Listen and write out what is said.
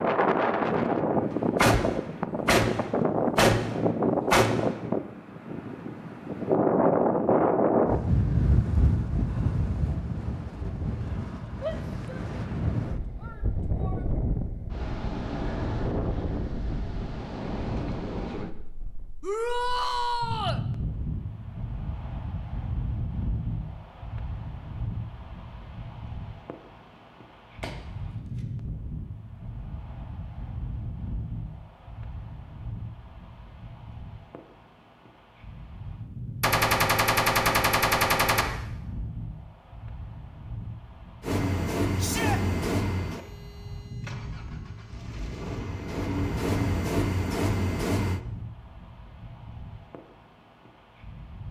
(no speech)